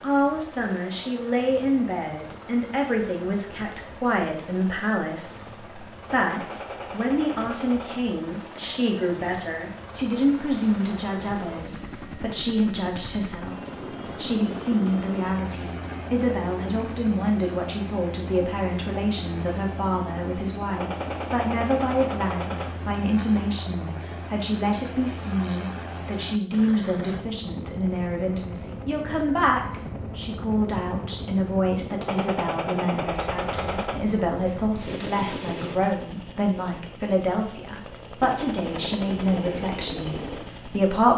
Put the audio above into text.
All summer she lay in bed, and everything was kept quiet in the palace. But when the autumn came, she grew better. She didn't presume to judge others, but she had judged herself. She had seen the reality. Isabel had often wondered what she thought of the apparent relations of her father with his wife, but never by a glance, by an intimation, had she let it be seen that she deemed them deficient in an air of intimacy. "You'll come back," she called out in a voice that Isabel remembered how to. Isabel had thought it less like Rome than like Philadelphia, but today she made no reflections. The apartment